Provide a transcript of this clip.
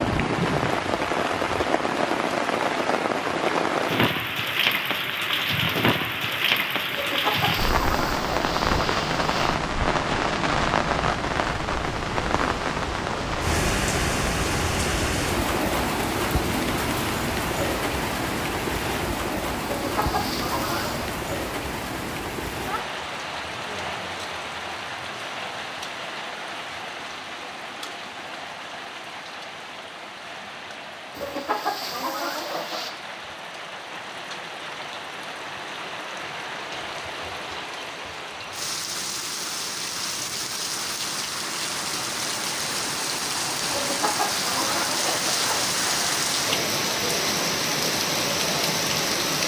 (no speech)